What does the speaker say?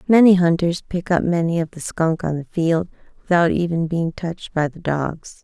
Many hunters pick up many of the skunk on the field without even being touched by the dogs.